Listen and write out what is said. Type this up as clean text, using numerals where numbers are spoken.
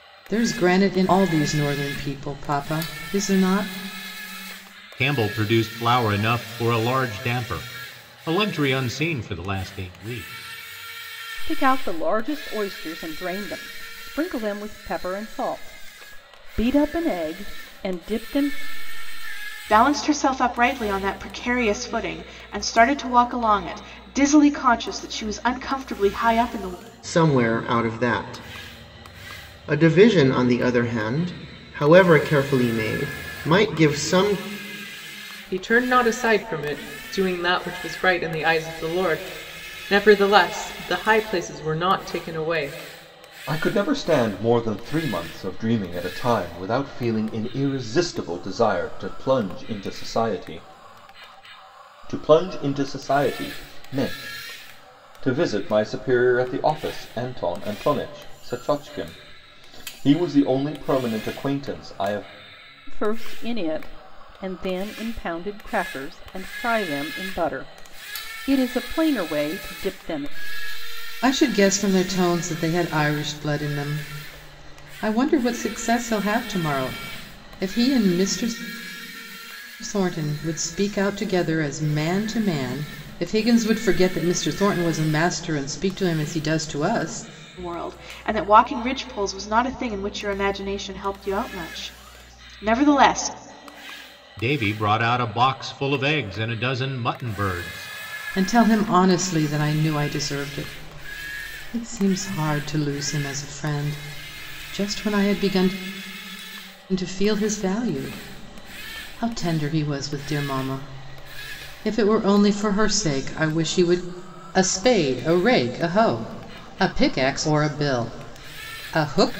There's granite in all these northern people, Papa, is there not? Campbell produced flour enough for a large damper, a luxury unseen for the last 8 weeks. Pick out the largest oysters and drain them. Sprinkle them with pepper and salt. Beat up an egg and dip them. Balanced herself uprightly on that precarious footing and started to walk along it, dizzily conscious that she was uncomfortably high up in the... Somewhere out of that. A division, on the other hand, however carefully made, might give some... He turned not aside from it, doing that which was right in the eyes of the Lord. Nevertheless, the high places were not taken away. I could never stand more than 3 months of dreaming at a time without feeling an irresistible desire to plunge into society. To plunge into society meant to visit my superior at the office, Anton Antonich Sachochkin. He was the only permanent acquaintance I have... First in it, and then in pounded crackers, and fry them in butter. It is a plainer way to dip them. I should guess from their tones that they had Irish blood in them. I wonder what success he'll have tomorrow, if he and Mr. Thornton would speak out together as man to man, if Higgins would forget that Mr. Thornton was a master and speak to him as he does to us. World, and that walking ridgepoles was not a thing in which your imagination helped you out much. Nevertheless, Davy brought out a box full of eggs and a dozen mutton birds. And tell him honestly that I knew I deserved it. It seems hard to lose him as a friend, just when I had begun to feel his value. How tender he was with dear Mamma. If it were only for her sake, I wish he would... A spade, a rake, a hoe, a pickaxe or a bill, a hook